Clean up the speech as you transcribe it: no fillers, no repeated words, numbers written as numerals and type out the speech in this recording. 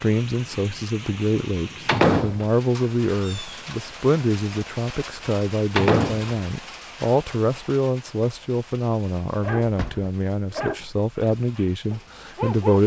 streams and sources of the Great Lakes, the marvels of the earth, the splendors of the tropic sky by day and by night. All terrestrial and celestial phenomena are manna to a man of such self-abnegation and devoted